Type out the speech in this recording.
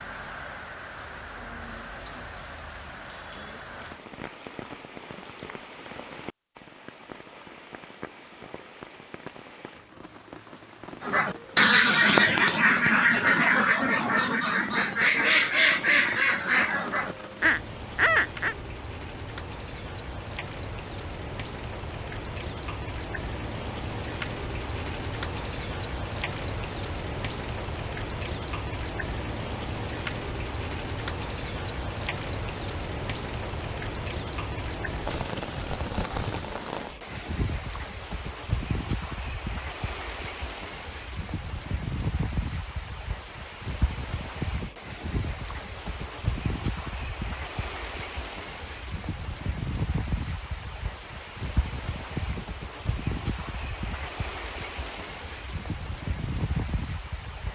(no speech)